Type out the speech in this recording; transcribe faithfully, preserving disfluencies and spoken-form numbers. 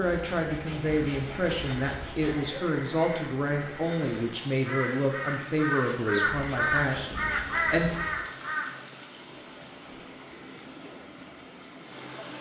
I tried to convey the impression that it was her exalted rank only which made her look unfavourably upon my passion, and